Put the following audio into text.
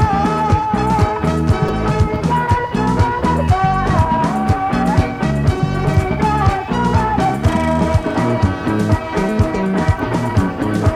(no speech)